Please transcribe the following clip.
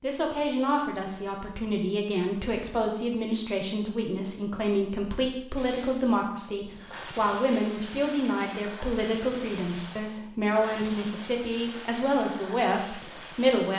This occasion offered us the opportunity again to expose the Administration's weakness in claiming complete political democracy while women were still denied their political freedom. Maryland, Mississippi, as well as the West, Middle West,